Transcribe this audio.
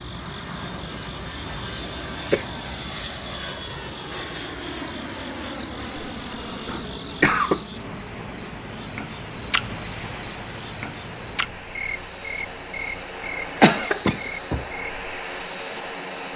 (no speech)